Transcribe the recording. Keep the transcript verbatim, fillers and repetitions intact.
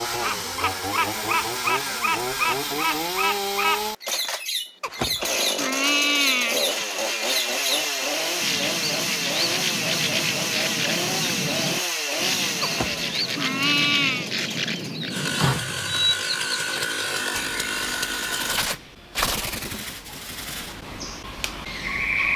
(no speech)